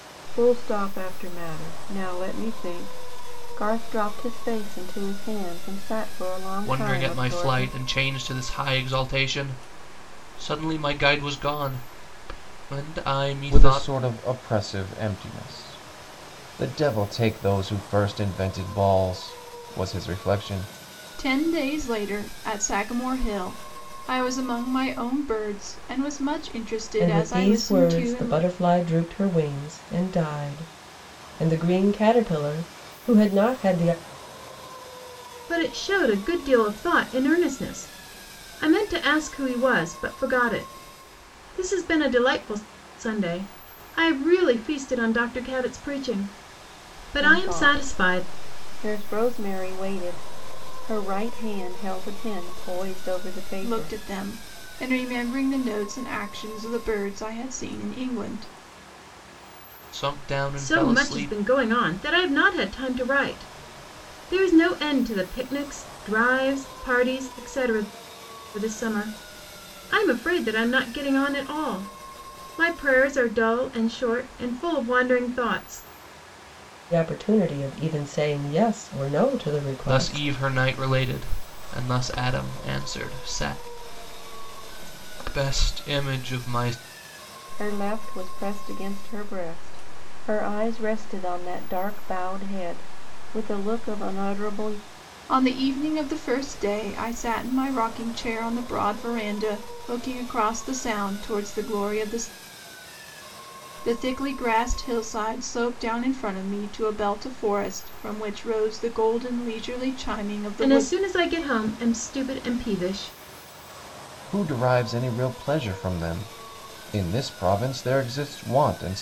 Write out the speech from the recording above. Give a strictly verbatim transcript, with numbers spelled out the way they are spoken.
Full stop after matter. Now let me think. Garth dropped his face into his hands and sat for a long time. Wondering at my flight and changed to this high exaltation. Suddenly my guide was gone, and I methought... With a sort of oppressive emptiness. The devil take those who first invented balls, was his reflection. Ten days later, at Sagamore Hill, I was among my own birds, and was much interested and as I listened to... And with these words the butterfly drooped her wings, and died. And the green caterpillar, who had not had the... But it showed a good deal of thought and earnestness. I meant to ask who he was, but forgot it. This has been a delightful Sunday. I have really feasted on Doctor Cabot's preaching. But I am satisfied. Nurse Rosemary waited. Her right hand held a pen poised over the paper. Looked at them, and remembering the notes and actions of the birds I had seen in England. Sunk down and so fell asleep. So much has been going on that I have not had time to write. There is no end to the picnics, drives, parties, et cetera for this summer. I am afraid that I am not getting on at all. My prayers are dull and short and full of wandering thoughts. The opportunity of even saying yes or no to the request. Thus Eve her night related, and thus Adam answered, sat. Best image of my... Her left was pressed against her breast. Her eyes rested on that dark bowed head, with a look of unutterable... On the evening of the first day, I sat in my rocking chair on the broad veranda, looking across the Sound towards the glory of the... The thickly grassed hillside sloped down in front of me to a belt of forest, from which rose the golden, leisurely chiming of the... And as soon as I get home, am stupid and peevish. Who derives any real pleasure from them? In this province there exists want and